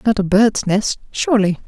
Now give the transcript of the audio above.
Not a bird's nest, surely.